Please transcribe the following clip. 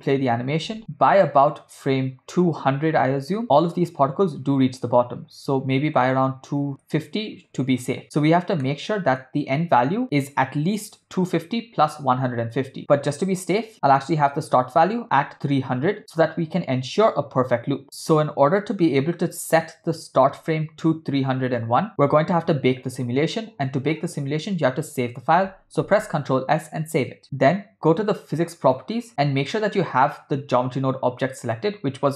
play the animation. By about frame 200, I assume, all of these particles do reach the bottom. So maybe by around 250 to be safe. So we have to make sure that the end value is at least 250 plus 150. But just to be safe, I'll actually have the start value at 300 so that we can ensure a perfect loop. So in order to be able to set the start frame to 301, we're going to have to bake the simulation. And to bake the simulation, you have to save the file. So press Ctrl S and save it. Then go to the physics properties and make sure that you have the geometry node object selected, which was